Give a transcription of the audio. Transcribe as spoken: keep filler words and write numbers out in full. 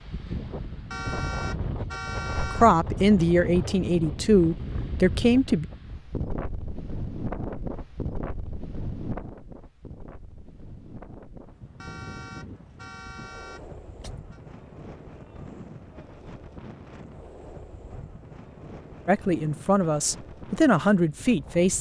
crop in the year eighteen eighty-two, there came to be directly in front of us, within a hundred feet facing